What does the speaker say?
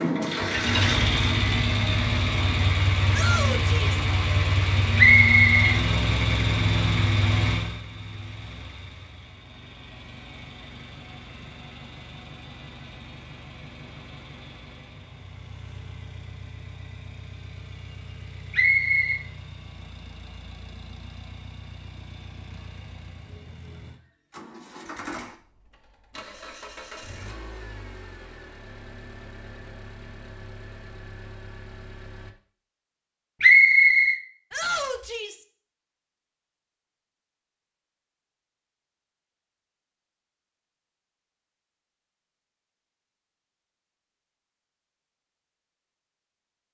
(no speech)